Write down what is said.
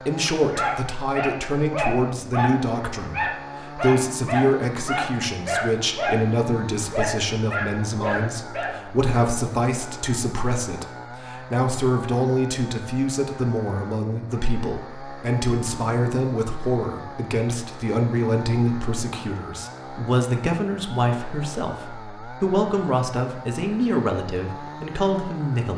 In short, the tide turning towards the new doctrine, those severe executions which, in another disposition of men's minds, would have sufficed to suppress it, now served only to diffuse it the more among the people, and to inspire them with horror against the unrelenting persecutors. Was the governor's wife herself, who welcomed Rostov as a near relative and called him Nikolai.